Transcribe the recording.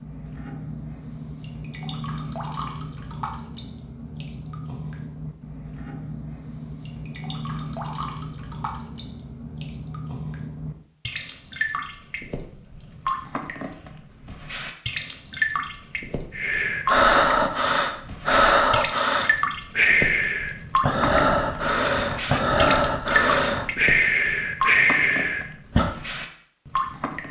(no speech)